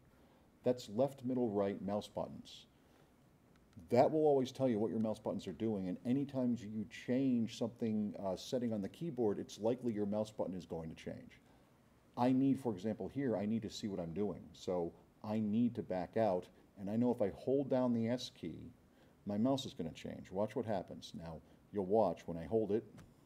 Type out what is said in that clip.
That's left, middle, right mouse buttons. That will always tell you what your mouse buttons are doing, and anytime you change something, setting on the keyboard, it's likely your mouse button is going to change. I need, for example, here, I need to see what I'm doing. So I need to back out, and I know if I hold down the S key, my mouse is going to change. Watch what happens. Now, you'll watch when I hold it,